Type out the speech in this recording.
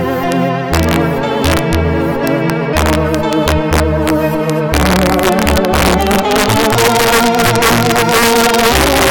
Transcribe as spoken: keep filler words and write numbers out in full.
(no speech)